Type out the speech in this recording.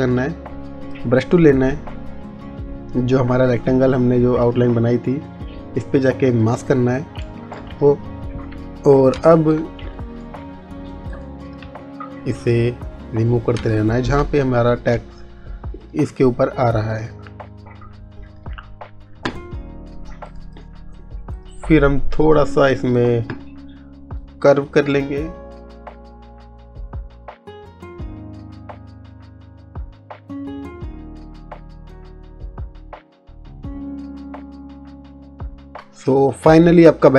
करना है, brush tool लेना है, जो हमारा रेक्टेंगल हमने जो आउटलाइन बनाई थी इस पे जाके मास्क करना है। और अब इसे रिमूव करते रहना है जहाँ पे हमारा टेक्स्ट इसके ऊपर आ रहा है। फिर हम थोड़ा सा इसमें कर्व कर लेंगे। सो फाइनली आपका